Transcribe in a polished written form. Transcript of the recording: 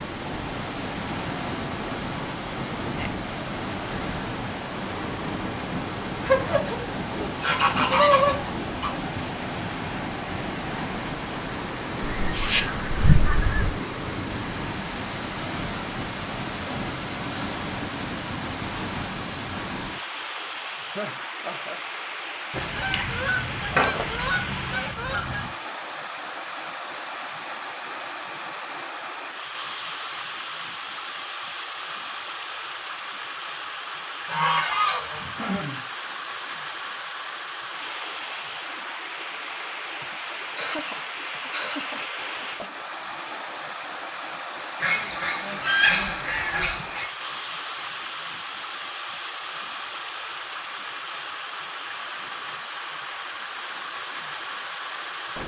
(no speech)